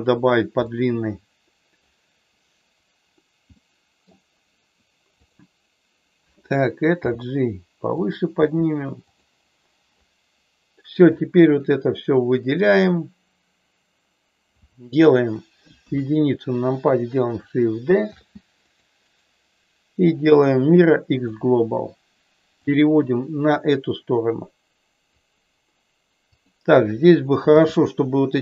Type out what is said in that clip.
добавить по длинной. Так, этот G повыше поднимем. Все, теперь вот это все выделяем. Делаем единицу на нампаде, делаем Shift D. И делаем Mirror X Global. Переводим на эту сторону. Так, здесь бы хорошо, чтобы вот эти